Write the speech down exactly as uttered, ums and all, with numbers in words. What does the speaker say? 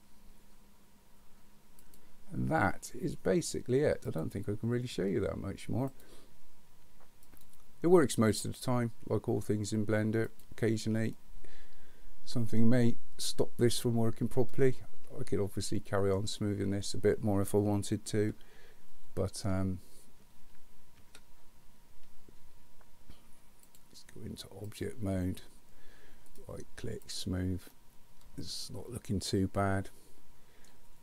And that is basically it. I don't think I can really show you that much more. It works most of the time, like all things in Blender. Occasionally something may stop this from working properly. I could obviously carry on smoothing this a bit more if I wanted to, but um, let's go into object mode, right click, smooth. It's not looking too bad.